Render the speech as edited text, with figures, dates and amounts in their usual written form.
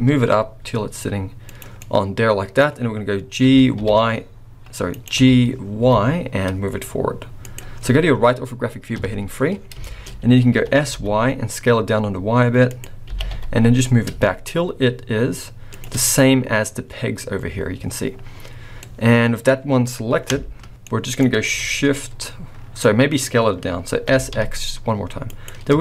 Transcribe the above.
move it up till it's sitting on there like that, and we're going to go G, Y, and move it forward. So go to your right orthographic view by hitting 3, and then you can go S, Y, and scale it down on the Y a bit, and then just move it back till it is the same as the pegs over here, you can see. And with that one selected, we're just going to go Shift, so maybe scale it down, so SX one more time. Then